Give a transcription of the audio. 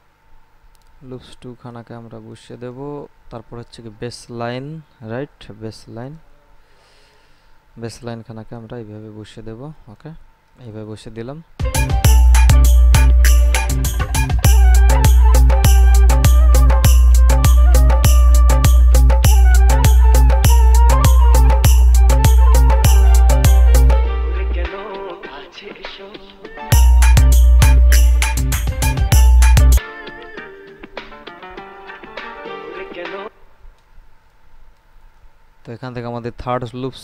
Loops 2 খানাকে আমরা বসিয়ে দেব। তারপর হচ্ছে কি base line, right, base line খানাকে আমরা এইভাবে বসিয়ে দেব। ওকে, এইভাবে বসিয়ে দিলাম। তো এখান থেকে আমাদের থার্ড লুপস